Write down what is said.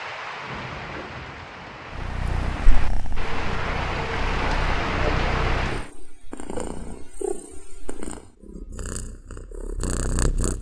(no speech)